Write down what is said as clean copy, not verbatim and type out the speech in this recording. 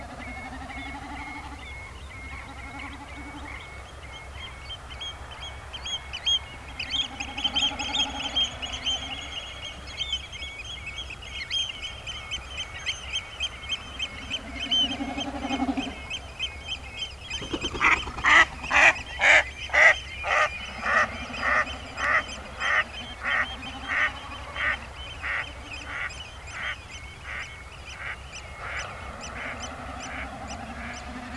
(no speech)